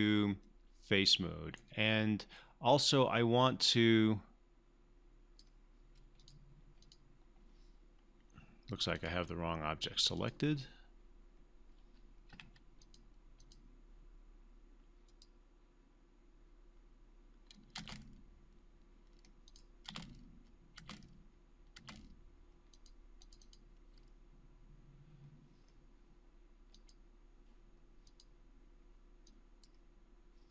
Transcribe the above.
face mode. And also I want to, looks like I have the wrong object selected.